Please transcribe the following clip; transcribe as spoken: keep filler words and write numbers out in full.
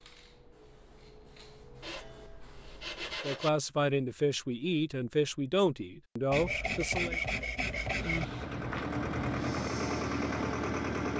They're classified into fish we eat and fish we don't eat. No, to select.